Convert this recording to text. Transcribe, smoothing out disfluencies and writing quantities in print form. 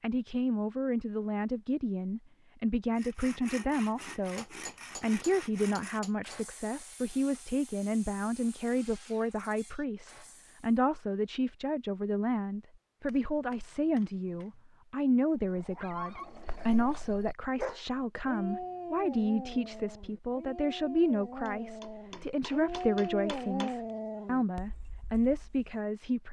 And he came over into the land of Gideon, and began to preach unto them also. And here he did not have much success, for he was taken and bound and carried before the high priest, and also the chief judge over the land. For behold, I say unto you, I know there is a God, and also that Christ shall come. Why do ye teach this people that there shall be no Christ, to interrupt their rejoicings? Alma, and this because he